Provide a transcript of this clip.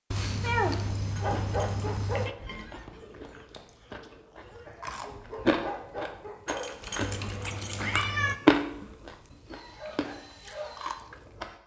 (no speech)